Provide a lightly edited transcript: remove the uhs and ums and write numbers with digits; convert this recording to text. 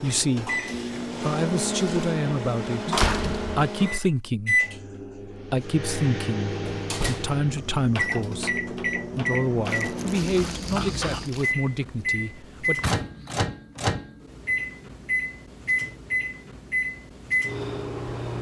You see, I was stupid I am about it. I keep thinking, from time to time of course, and all the while, behaved not exactly with more dignity, but...